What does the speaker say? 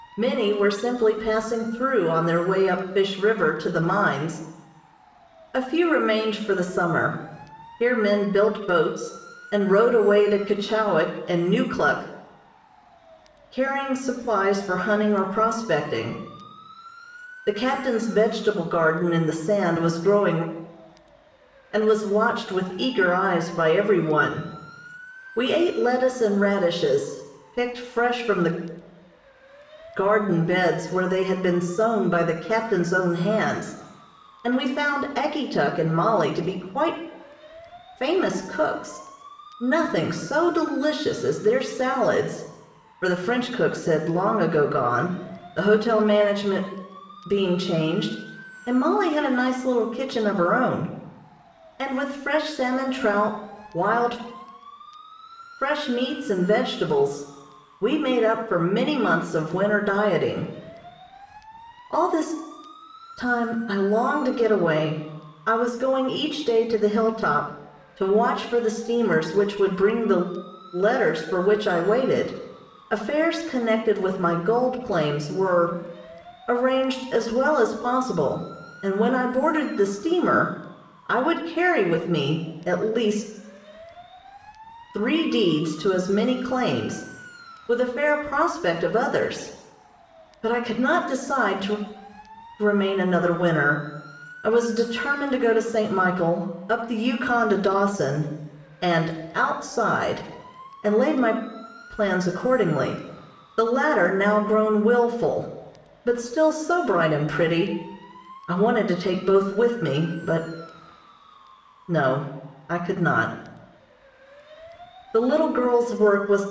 Many were simply passing through on their way up Fish River to the mines. A few remained for the summer. Here men built boats and rowed away to Keechawik and Nukluk, carrying supplies for hunting or prospecting. The captain's vegetable garden in the sand was growing and was watched with eager eyes by everyone. We ate lettuce and radishes, picked fresh from the garden beds where they had been sown by the captain's own hands, and we found Ageetuk and Molly to be quite famous cooks. Nothing so delicious as their salads, for the French cooks had long ago gone, the hotel management being changed, and Molly had a nice little kitchen of her own. And with fresh salmon, trout, wild fresh meats and vegetables, we made up for many months of winter dieting. All this time I longed to get away. I was going each day to the hilltop to watch for the steamers which would bring the letters for which I waited. Affairs connected with my gold claims were arranged as well as possible, and when I boarded the steamer, I would carry with me at least 3 deeds to as many claims, with a fair prospect of others. But I could not decide to remain another winter. I was determined to go to St. Michael, up the Yukon to Dawson, and outside, and laid my plans accordingly. The latter now grown willful, but still so bright and pretty. I wanted to take both with me, but no, I could not. The little girl's work was